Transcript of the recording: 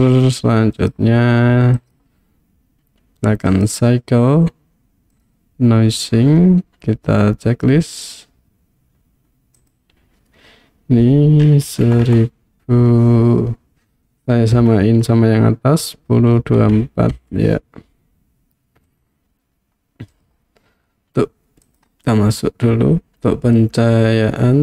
Selanjutnya kita akan cycle noising, kita checklist ini 1000, saya samain sama yang atas 1024 ya. Tuh, kita masuk dulu untuk pencahayaan.